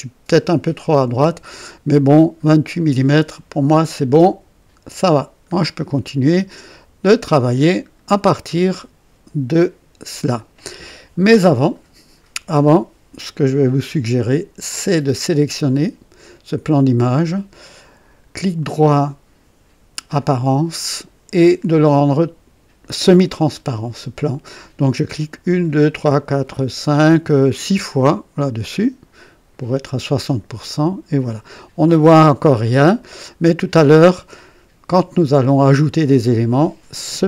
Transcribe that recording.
Je suis peut-être un peu trop à droite, mais bon, 28 mm, pour moi, c'est bon, ça va. Moi, je peux continuer de travailler à partir de cela. Mais avant, ce que je vais vous suggérer, c'est de sélectionner ce plan d'image, clic droit, apparence, et de le rendre semi-transparent, ce plan. Donc je clique 1, 2, 3, 4, 5, 6 fois là-dessus, pour être à 60%, et voilà. On ne voit encore rien, mais tout à l'heure, quand nous allons ajouter des éléments, ce